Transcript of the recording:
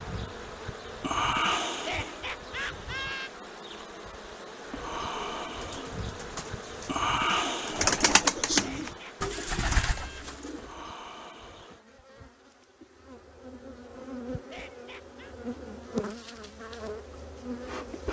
(no speech)